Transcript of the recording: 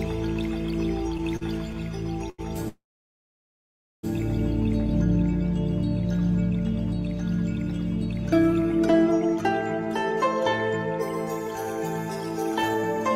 (no speech)